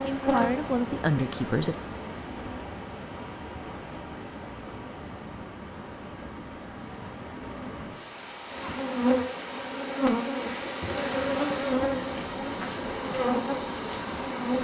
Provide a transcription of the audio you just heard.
inquired of one of the underkeepers if